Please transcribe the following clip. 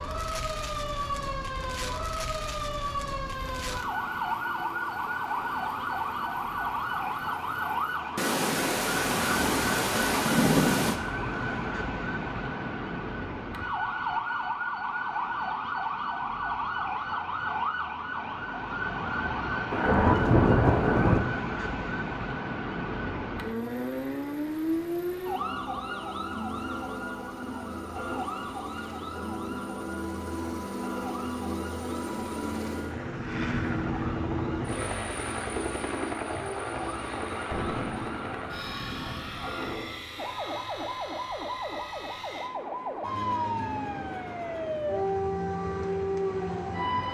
(no speech)